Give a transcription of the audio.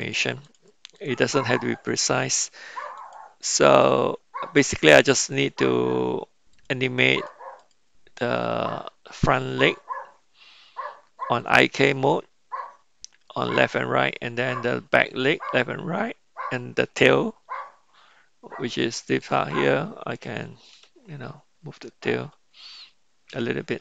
information. It doesn't have to be precise. So basically I just need to animate the front leg on IK mode on left and right, and then the back leg left and right, and the tail, which is this part here, I can move the tail a little bit.